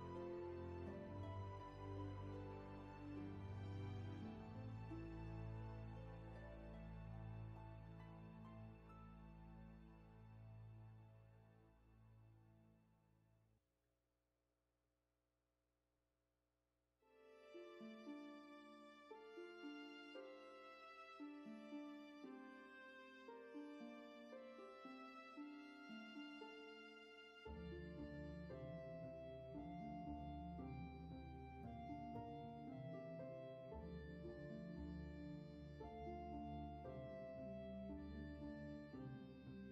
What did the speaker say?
(no speech)